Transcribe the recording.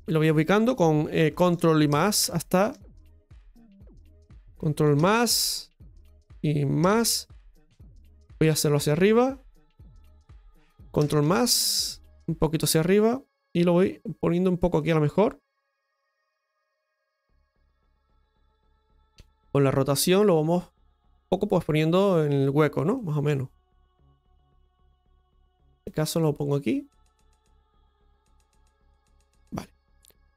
Lo voy ubicando con control y más hasta... Control más y más. Voy a hacerlo hacia arriba. Control más. Un poquito hacia arriba. Y lo voy poniendo un poco aquí a lo mejor. Con la rotación lo vamos un poco pues poniendo en el hueco, ¿no? Más o menos. En este caso lo pongo aquí. Vale.